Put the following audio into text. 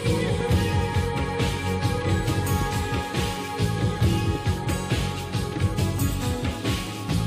(no speech)